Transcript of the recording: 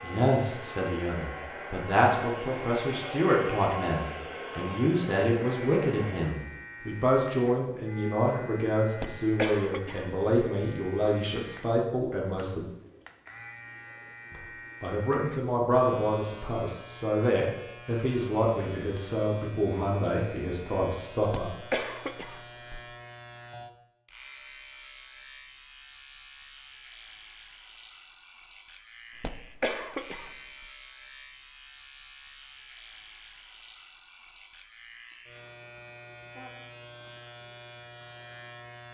"Yes," said the other, "but that's what Professor Stuart taught men, and you said it was wicked of him." We both joined in united regards to Sir William, and believe me, your ladyship's faithful and most I have written to my brother by this post, so that, if he is likely to have sailed before Monday, he has time to stop up.